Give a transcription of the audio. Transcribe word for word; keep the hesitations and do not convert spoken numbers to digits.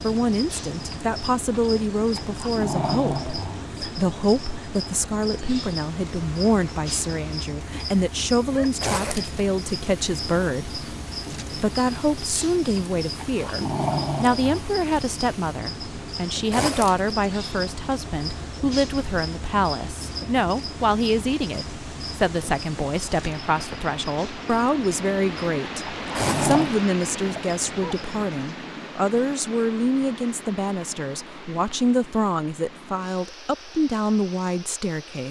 For one instant, that possibility rose before as a hope. The hope that the Scarlet Pimpernel had been warned by Sir Andrew, and that Chauvelin's trap had failed to catch his bird. But that hope soon gave way to fear. Now the Emperor had a stepmother, and she had a daughter by her first husband, who lived with her in the palace. "No, while he is eating it," said the second boy, stepping across the threshold. The crowd was very great. Some of the minister's guests were departing. Others were leaning against the banisters, watching the throng as it filed up and down the wide staircase.